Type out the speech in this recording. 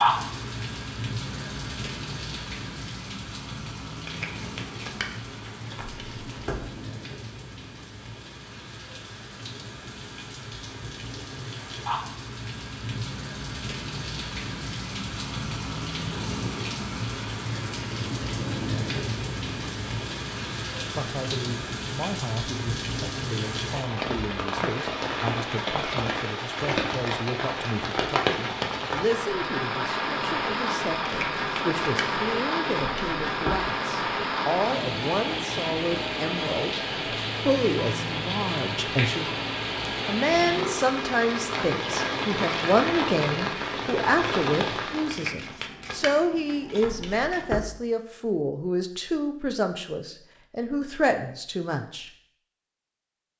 But I believe my heart is respectfully as calm a feeling as his, and as compassionate for the distress of those who look up to me for protection. Listen to the description of the septum, which was clear than a pane of glass, all of one solid emerald, fully as large as your heart. A man sometimes thinks he hath won the game, who afterward loses it. So he is manifestly a fool who is too presumptuous, and who threatens too much.